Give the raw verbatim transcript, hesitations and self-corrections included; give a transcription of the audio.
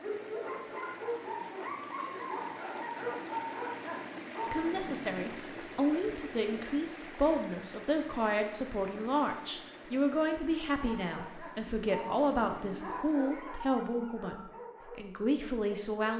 Become necessary only to the increased boldness of the required supporting large. You are going to be happy now, and forget all about this cruel, terrible woman, and gleefully surround